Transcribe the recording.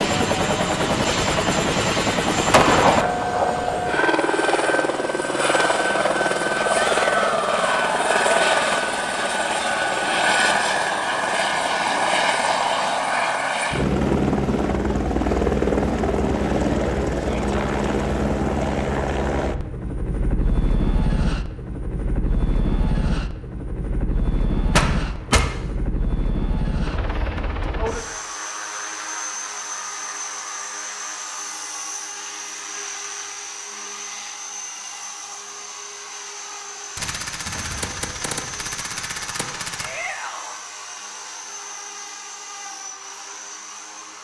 (no speech)